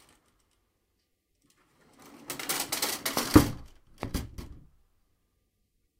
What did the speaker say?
(no speech)